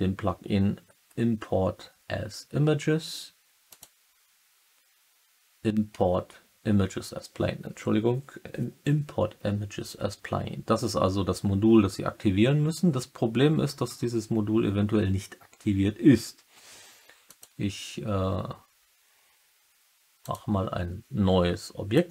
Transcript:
den Plugin Import as Images, Import Images as Plain, Entschuldigung, Import Images as Plain. Das ist also das Modul, das Sie aktivieren müssen. Das Problem ist, dass dieses Modul eventuell nicht aktiviert ist. Ich mache mal ein neues Objekt.